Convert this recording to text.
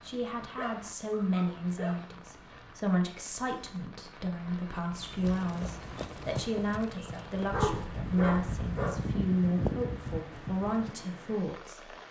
She had had so many anxieties, so much excitement during the past few hours, that she allowed herself the luxury of nursing as few more hopeful or brighter thoughts.